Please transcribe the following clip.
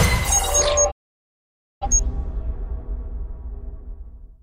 (no speech)